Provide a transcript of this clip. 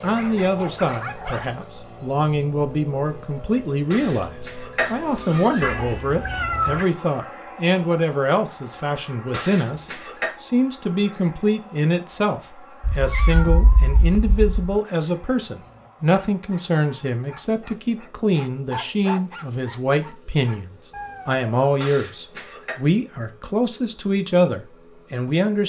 On the other side, perhaps, longing will be more completely realized. I often wonder over it. Every thought, and whatever else is fashioned within us, seems to be complete in itself, as single and indivisible as a person. Nothing concerns him except to keep clean the sheen of his white pinions. I am all yours. We are closest to each other, and we understand